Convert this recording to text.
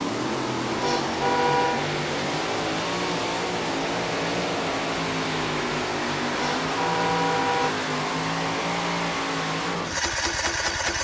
(no speech)